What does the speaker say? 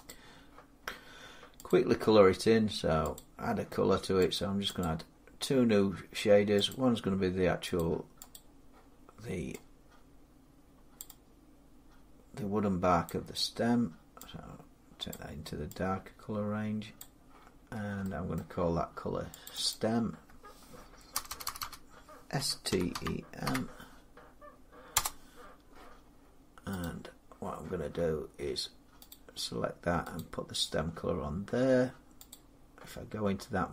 Quickly colour it in, so add a colour to it. So I'm just going to add 2 new shaders. One's going to be the wooden bark of the stem, so take that into the darker colour range, and I'm going to call that colour stem, STEM. And what I'm going to do is select that and put the stem colour on there. If I go into that